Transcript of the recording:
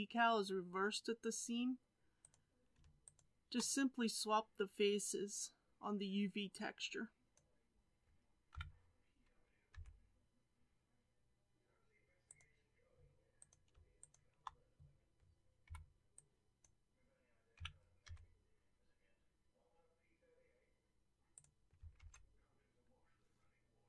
decal is reversed at the seam, just simply swap the faces on the UV texture.